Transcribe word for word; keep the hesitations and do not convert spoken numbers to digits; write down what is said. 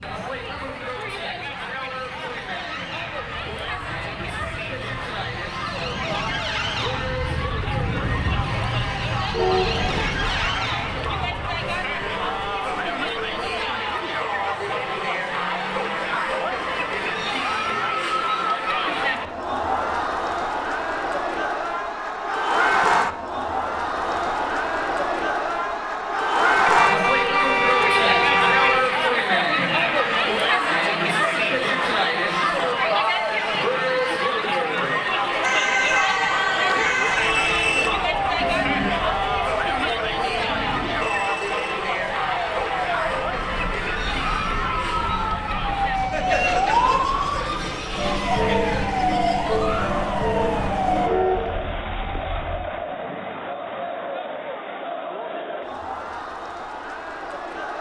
(no speech)